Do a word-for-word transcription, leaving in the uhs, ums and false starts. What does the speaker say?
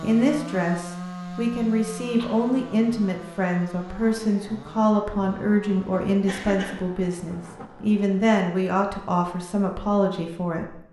In this dress, we can receive only intimate friends or persons who call upon urgent or indispensable business. Even then, we ought to offer some apology for it.